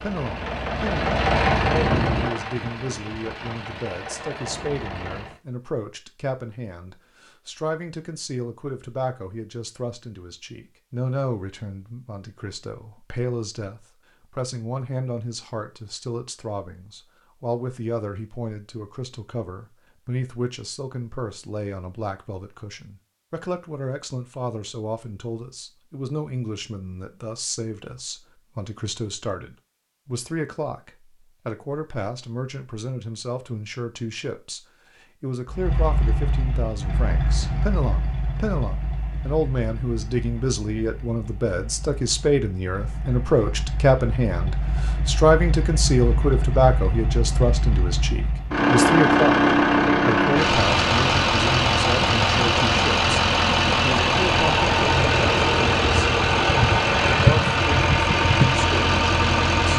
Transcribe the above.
Hang on. He was digging busily at one of the beds, stuck his spade in there, and approached, cap in hand, striving to conceal a quid of tobacco he had just thrust into his cheek. "No, no," returned Monte Cristo, pale as death, pressing one hand on his heart to still its throbbings, while with the other he pointed to a crystal cover, beneath which a silken purse lay on a black velvet cushion. "Recollect what our excellent father so often told us. It was no Englishman that thus saved us." Monte Cristo started. It was 3 o'clock. At 1:15, a merchant presented himself to insure 2 ships. It was a clear profit of 15,000 francs. "Penelon! Penelon!" An old man who was digging busily at one of the beds stuck his spade in the earth and approached, cap in hand, striving to conceal a quid of tobacco he had just thrust into his cheek. It was 3 o'clock. At 1:15, the merchant presented himself to insure 2 ships. It was a clear profit of 15,000 francs.